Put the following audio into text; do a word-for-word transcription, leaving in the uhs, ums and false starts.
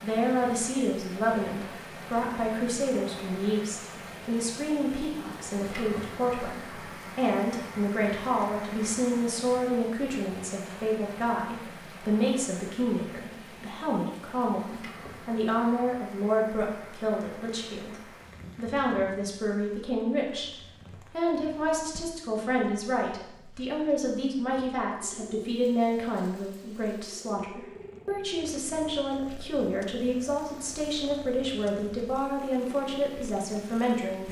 There are the cedars of Lebanon, brought by crusaders from the east, and the screaming peacocks in the paved courtyard, and in the great hall are to be seen the sword and accoutrements of the fabled Guy, the mace of the Kingmaker, the helmet of Cromwell, and the armor of Lord Brooke, killed at Lichfield. The founder of this brewery became rich, and if my statistical friend is right, the owners of these mighty vats have defeated mankind with great slaughter. Virtues essential and peculiar to the exalted station of British worthy debar the unfortunate possessor from entering